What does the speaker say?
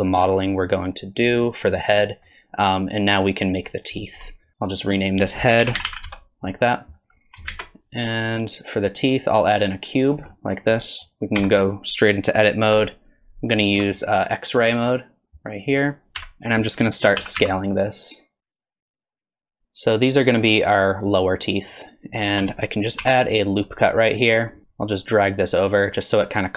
the modeling we're going to do for the head. And now we can make the teeth. I'll just rename this head like that. And for the teeth, I'll add in a cube like this. We can go straight into edit mode. I'm going to use X-ray mode right here. And I'm just going to start scaling this. So these are going to be our lower teeth. And I can just add a loop cut right here. I'll just drag this over just so it kind of